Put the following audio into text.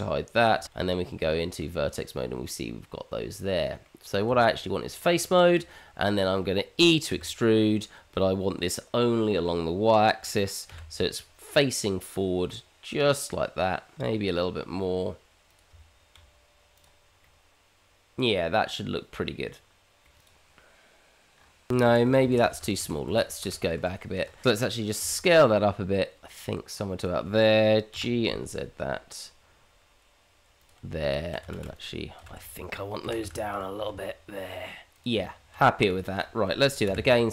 to hide that, and then we can go into vertex mode and we see we've got those there. So what I actually want is face mode, and then I'm going to E to extrude, but I want this only along the y-axis, so it's facing forward just like that, maybe a little bit more. Yeah, that should look pretty good. No, maybe that's too small. Let's just go back a bit. So let's actually just scale that up a bit. I think somewhere to about there. G and Z that. There. And then actually, I think I want those down a little bit there. Yeah, happier with that. Right, let's do that again.